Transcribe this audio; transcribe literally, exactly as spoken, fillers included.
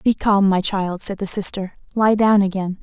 "Be calm, my child," said the sister. "Lie down again.